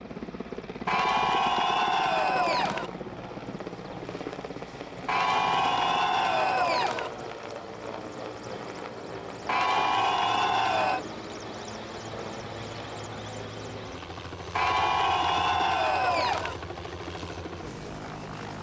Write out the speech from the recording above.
(no speech)